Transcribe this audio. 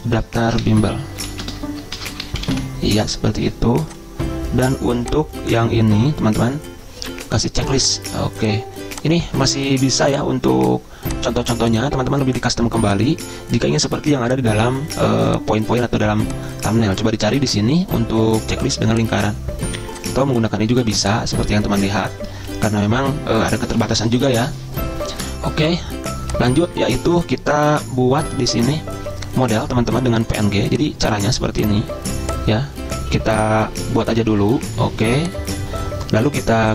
daftar bimbel. Iya, seperti itu. Dan untuk yang ini teman-teman, kasih checklist. Oke, ini masih bisa ya untuk contoh-contohnya. Teman-teman lebih di custom kembali jika ingin seperti yang ada di dalam poin-poin atau dalam thumbnail. Coba dicari di sini untuk checklist dengan lingkaran, atau menggunakan ini juga bisa seperti yang teman lihat, karena memang ada keterbatasan juga ya. Oke, lanjut, yaitu kita buat di sini model teman-teman dengan PNG. Jadi caranya seperti ini ya, kita buat aja dulu. Oke, lalu kita